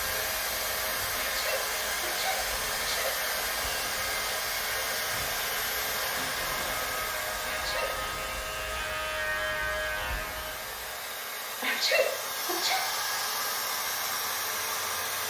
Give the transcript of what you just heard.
(no speech)